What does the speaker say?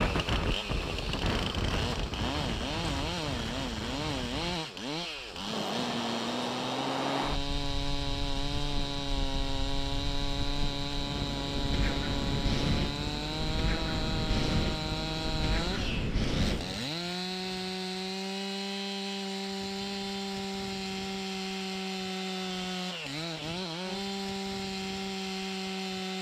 (no speech)